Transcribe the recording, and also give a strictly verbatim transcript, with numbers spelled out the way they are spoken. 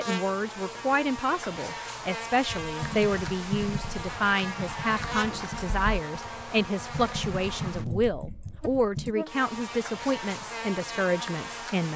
words were quite impossible, especially if they were to be used to define his half-conscious desires and his fluctuations of will, or to recount his disappointments and discouragements and